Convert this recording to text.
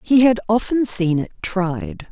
He had often seen it tried.